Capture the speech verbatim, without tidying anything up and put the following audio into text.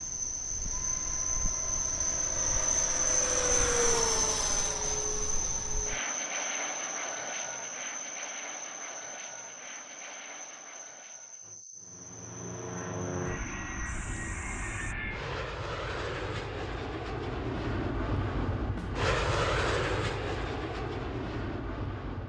(no speech)